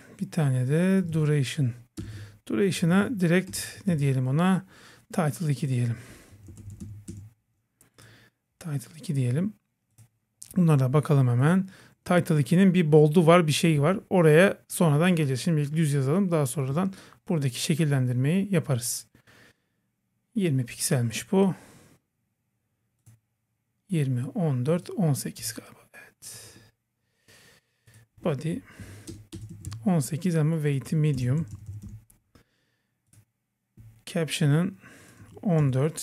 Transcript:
Bir tane de duration. Duration'a direkt ne diyelim ona? Title 2 diyelim. Title 2 diyelim. Bunlara da bakalım hemen. Title 2'nin bir bold'u var, bir şey var. Oraya sonradan geleceğiz. Şimdi düz yazalım. Daha sonradan buradaki şekillendirmeyi yaparız. 20 pikselmiş bu. 20, 14, 18 galiba. Evet. Body 18 ama weight'i medium. Caption'ın 14.